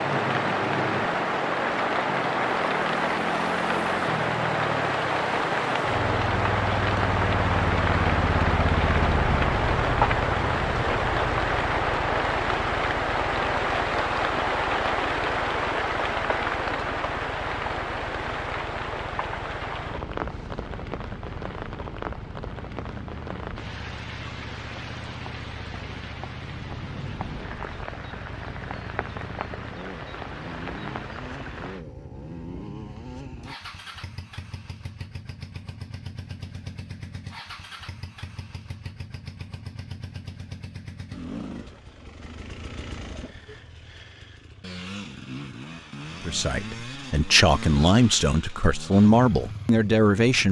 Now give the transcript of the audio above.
Site, and chalk and limestone to crystalline marble. Their derivation